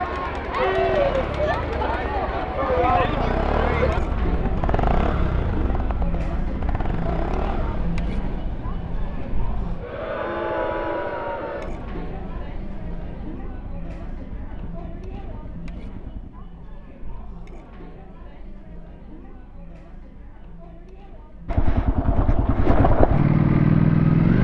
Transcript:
(no speech)